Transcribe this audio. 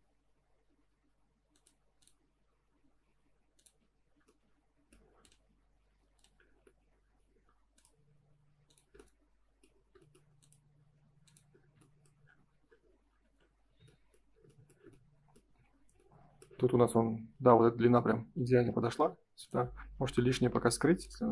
Тут у нас длина прям идеально подошла сюда. Можете лишнее пока скрыть.